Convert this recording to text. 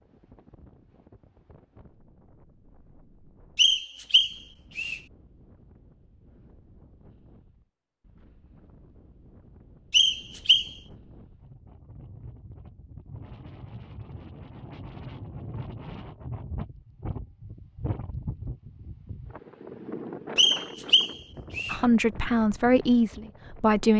£100 very easily by doing